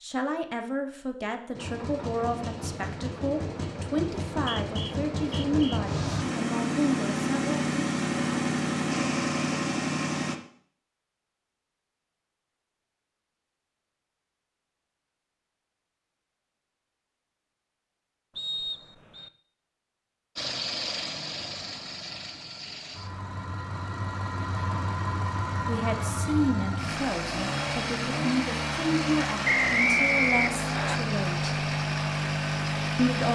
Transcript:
Shall I ever forget the triple horror of that spectacle? 25 or 30 human bodies, among whom were several we had seen and felt, but we could neither think nor act until at last too late.